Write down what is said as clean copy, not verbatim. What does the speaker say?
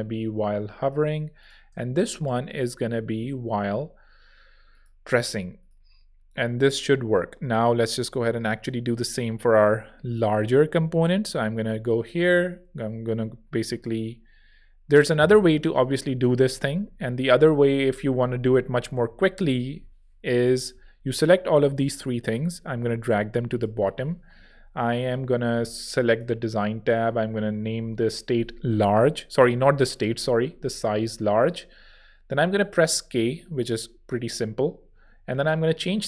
be while hovering, and this one is going to be while pressing. And this should work. Now let's just go ahead and actually do the same for our larger component. So I'm going to go here. I'm going to basically, there's another way to obviously do this thing. And the other way, if you want to do it much more quickly, is you select all of these three things. I'm going to drag them to the bottom. I am going to select the design tab. I'm going to name the state large. Sorry, not the state, sorry, the size large. Then I'm going to press K, which is pretty simple. And then I'm going to change